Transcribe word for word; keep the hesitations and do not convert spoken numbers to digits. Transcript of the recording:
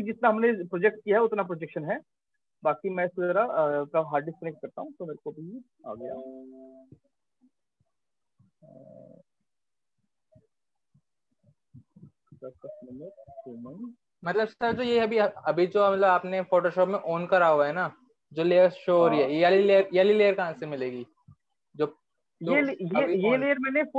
जितना हमने प्रोजेक्ट किया है उतना प्रोजेक्शन है। बाकी मैं इसको जरा अपना हार्ड डिस्क कनेक्ट करता हूँ तो मेरे को भी आ गया। मतलब सर जो ये अभी अभी जो मतलब आपने फोटोशॉप में ऑन करा हुआ है ना, जो लेयर शो हो रही है, ये वाली लेयर ये वाली लेयर कहाँ से मिलेगी? जो ये ये ये लेयर मैंने